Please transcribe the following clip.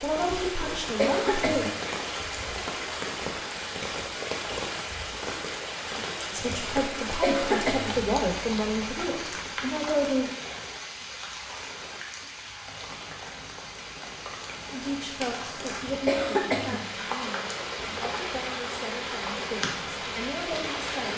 So just take the pipe on top of the rope and run into it. And I'll go to beach trucks that you would make.